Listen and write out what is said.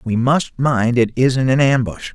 We must mind it isn't an ambush.